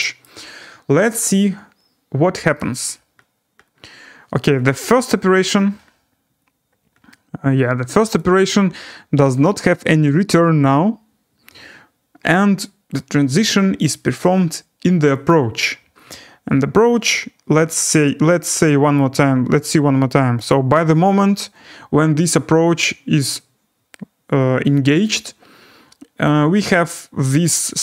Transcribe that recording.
Let's see what happens. Okay, the first operation, does not have any return now, and the transition is performed in the approach. And the approach, let's see one more time. So by the moment when this approach is engaged, we have this